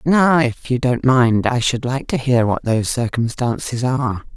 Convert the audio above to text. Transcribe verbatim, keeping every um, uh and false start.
Now, if you don't mind, I should like to hear what those circumstances are.